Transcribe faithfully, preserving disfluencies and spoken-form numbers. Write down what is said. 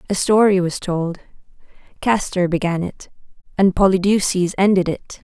A story was told. Castor began it, and Polydeuces ended it.